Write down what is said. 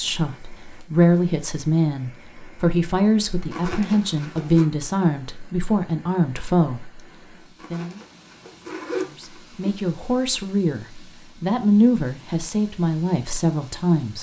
shot rarely hits his man, for he fires with the apprehension of being disarmed before an armed foe. Then make your horse rear. That maneuver has saved my life several times.